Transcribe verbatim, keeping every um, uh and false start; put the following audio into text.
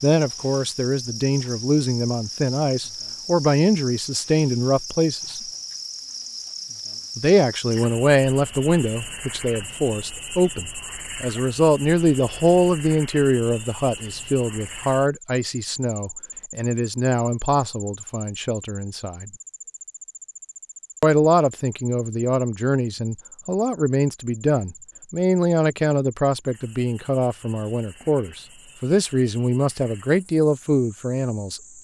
Then, of course, there is the danger of losing them on thin ice or by injury sustained in rough places. They actually went away and left the window, which they had forced, open. As a result, nearly the whole of the interior of the hut is filled with hard, icy snow, and it is now impossible to find shelter inside. Quite a lot of thinking over the autumn journeys, and a lot remains to be done, mainly on account of the prospect of being cut off from our winter quarters. For this reason, we must have a great deal of food for animals